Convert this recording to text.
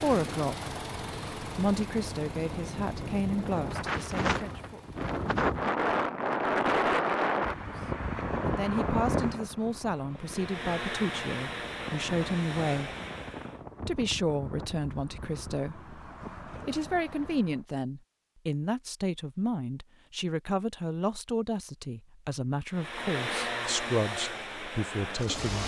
4 o'clock. Monte Cristo gave his hat, cane and gloves to the same French footman. Then he passed into the small salon, preceded by Petruchio, who showed him the way. "To be sure," returned Monte Cristo. "It is very convenient, then." In that state of mind, she recovered her lost audacity as a matter of course. Scrubs before testing